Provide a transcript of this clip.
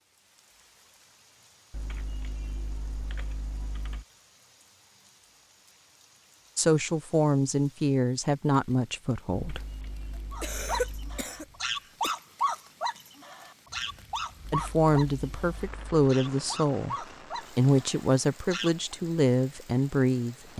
Social forms and fears have not much foothold. Had formed the perfect fluid of the soul, in which it was a privilege to live and breathe